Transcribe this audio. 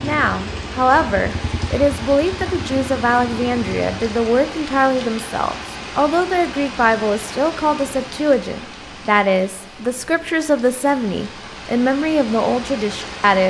Now, however, it is believed that the Jews of Alexandria did the work entirely themselves, although their Greek Bible is still called the Septuagint, that is, the Scriptures of the 70, in memory of the old tradition, that is,